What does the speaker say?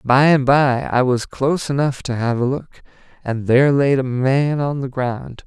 By and by I was close enough to have a look, and there laid a man on the ground,